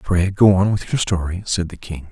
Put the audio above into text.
"Pray go on with your story," said the king.